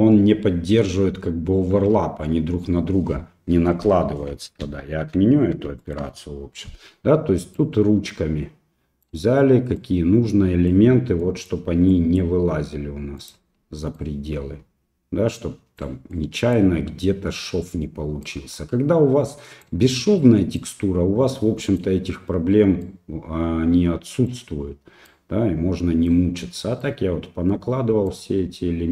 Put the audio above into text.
он не поддерживает как бы оверлап, они друг на друга не накладываются тогда. Я отменю эту операцию, в общем. Да, то есть тут ручками взяли, какие нужно элементы, вот, чтобы они не вылазили у нас за пределы. Да, чтобы там нечаянно где-то шов не получился. Когда у вас бесшовная текстура, у вас, в общем-то, этих проблем не отсутствует. Да, и можно не мучиться. А так я вот понакладывал все эти элементы.